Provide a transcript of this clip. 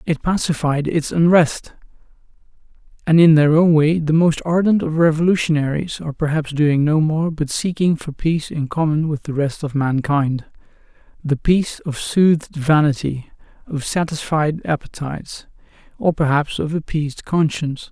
It pacified its unrest. And in their own way, the most ardent of revolutionaries are perhaps doing no more but seeking for peace in common with the rest of mankind. The peace of soothed vanity, of satisfied appetites, or perhaps of appeased conscience.